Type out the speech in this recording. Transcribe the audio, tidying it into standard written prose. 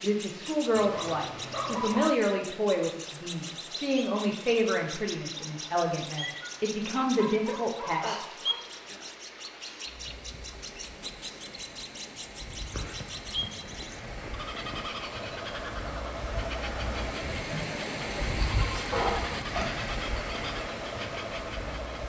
It's a schoolgirl's life, to familiarly toy with its beams, seeing only favor and prettiness in its elegantness. It becomes a difficult task.